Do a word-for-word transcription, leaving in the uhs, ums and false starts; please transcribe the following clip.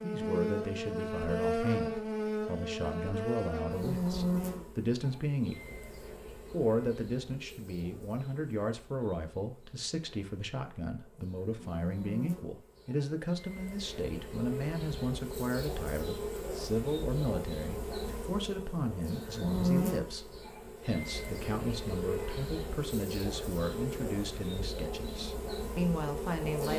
These were that they should be fired offhand, while the shotguns were allowed a blitz, the distance being equal, or that the distance should be one hundred yards for a rifle to sixty for the shotgun, the mode of firing being equal. It is the custom in this state, when a man has once acquired a title, civil or military, to force it upon him as long as he lives. Hence, the countless number of titled personages who are introduced in these sketches. Meanwhile, finding light